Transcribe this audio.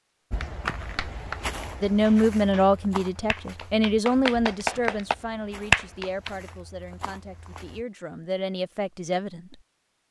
that no movement at all can be detected, and it is only when the disturbance finally reaches the air particles that are in contact with the eardrum that any effect is evident.